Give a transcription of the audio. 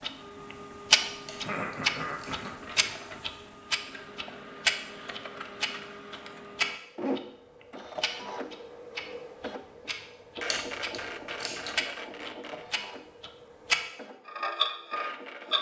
(no speech)